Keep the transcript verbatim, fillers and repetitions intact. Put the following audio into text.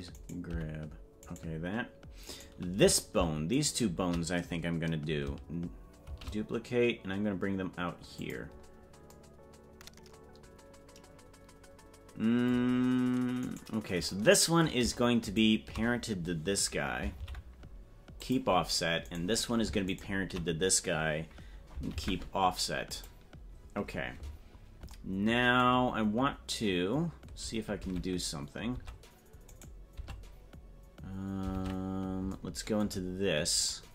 grab, okay, that. This bone, these two bones I think I'm gonna do. Duplicate, and I'm gonna bring them out here. Mm, okay, so this one is going to be parented to this guy. Keep offset, and this one is going to be parented to this guy and keep offset. Okay. Now I want to see if I can do something. Um, let's go into this.